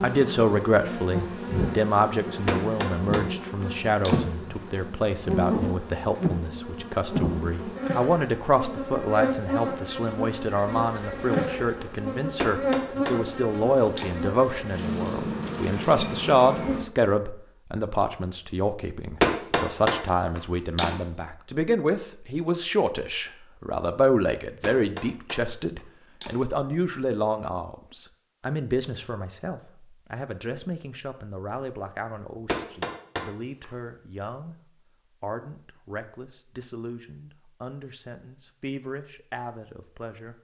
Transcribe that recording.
I did so regretfully. The dim objects in the room emerged from the shadows and took their place about me with the helpfulness which custom breeds. I wanted to cross the footlights and help the slim-waisted Armand in the frilled shirt to convince her that there was still loyalty and devotion in the world. We entrust the shard, the scarab, and the parchments to your keeping, till such time as we demand them back. To begin with, he was shortish, rather bow-legged, very deep-chested, and with unusually long arms. I'm in business for myself. I have a dressmaking shop in the Raleigh block out on O Street. I believed her young, ardent, reckless, disillusioned, under sentence, feverish, avid of pleasure.